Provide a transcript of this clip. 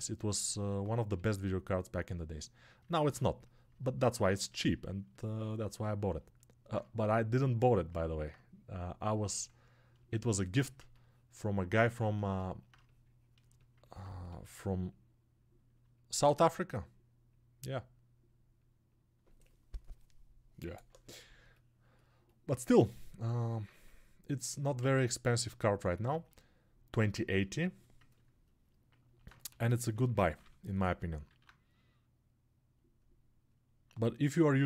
It was one of the best video cards back in the days. Now it's not, but that's why it's cheap, and that's why I bought it. But I didn't bought it, by the way. It was a gift from a guy from South Africa. Yeah. But still, it's not very expensive card right now. 2080. And it's a good buy, in my opinion. But if you are